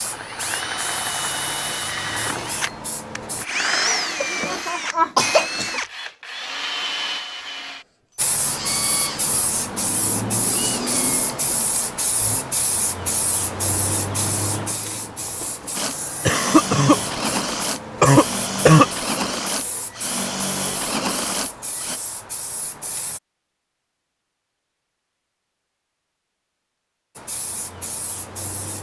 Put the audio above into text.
(no speech)